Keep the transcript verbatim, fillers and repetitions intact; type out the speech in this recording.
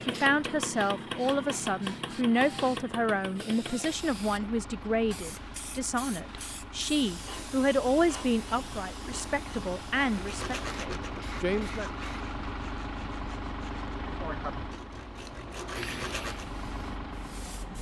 She found herself, all of a sudden, through no fault of her own, in the position of one who is degraded, dishonoured. She, who had always been upright, respectable, and respectful. James met...